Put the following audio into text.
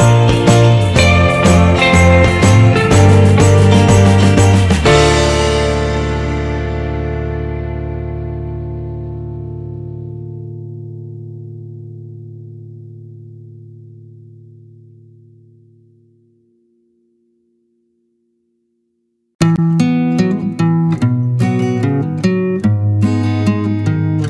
(no speech)